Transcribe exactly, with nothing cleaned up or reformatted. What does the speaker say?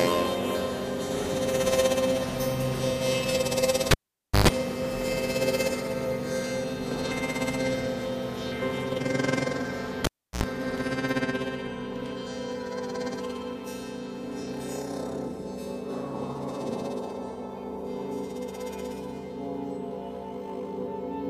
(no speech)